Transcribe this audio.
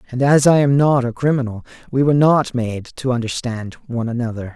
And as I am not a criminal, we were not made to understand one another.